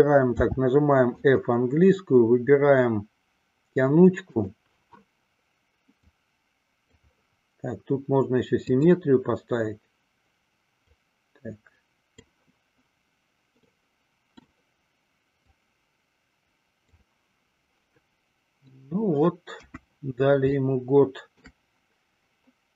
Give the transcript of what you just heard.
Выбираем, так, нажимаем F английскую, выбираем тянучку. Так, тут можно еще симметрию поставить. Так. Ну вот, дали ему год.